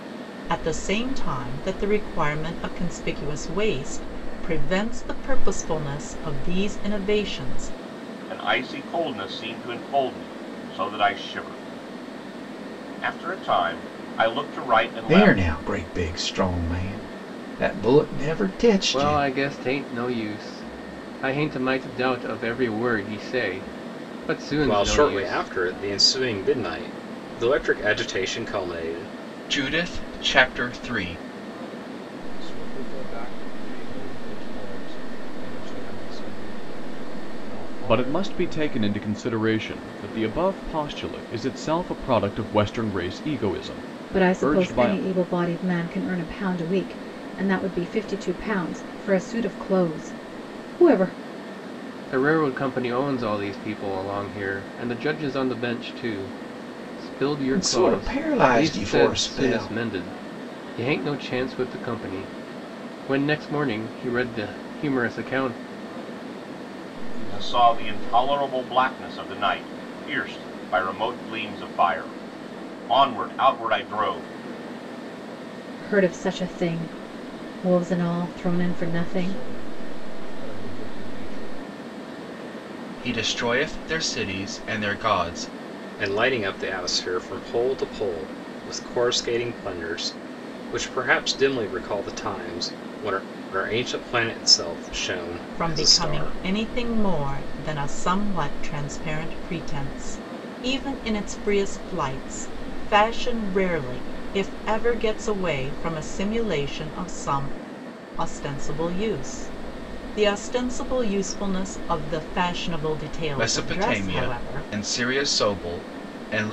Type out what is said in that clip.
at the same time that the requirement of conspicuous waste prevents the purposefulness of these innovations. An icy coldness seemed to enfold me, so that I shivered. After a time, I looked to right and left. There now, great big strong man. That bullet never touched you. Well, I guess 'tain't no use. I hain't a mite of doubt of every word ye say, but soon. While shortly after it, the ensuing midnight, the electric agitation culminated. Judith, Chapter 3. But it must be taken into consideration that the above postulate is itself a product of Western race egoism. But I suppose any able-bodied man can earn £1 a week, and that would be £52 for a suit of clothes. Whoever. The railroad company owns all these people along here, and the judges on the bench too. Spilled your clothes. Sort of paralyzed you for a spell. Mended. You ain't no chance with the company. When next morning he read the humorous account, I saw the intolerable blackness of the night, pierced by remote gleams of fire. Onward, outward I drove. Heard of such a thing? Wolves and all thrown in for nothing? He destroyeth their cities and their gods, and lighting up the atmosphere from pole to pole with coruscating thunders, which perhaps dimly recall the times when our ancient planet itself shone from becoming anything more than a somewhat transparent pretense. Even in its freest flights, fashion rarely, if ever, gets away from a simulation of some ostensible use. The ostensible usefulness of the fashionable details of dress, however, and Syria Sobel,